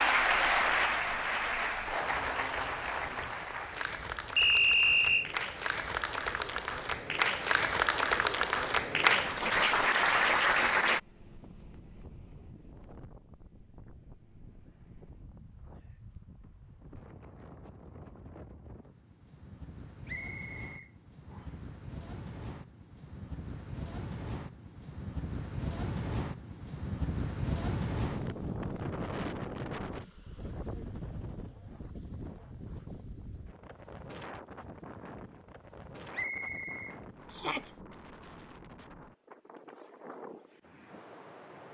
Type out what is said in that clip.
Shit!